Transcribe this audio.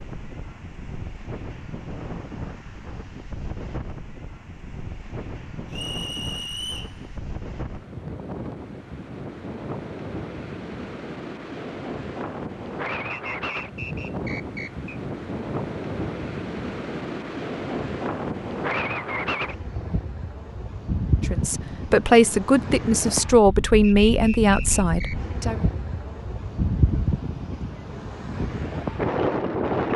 But place a good thickness of straw between me and the outside.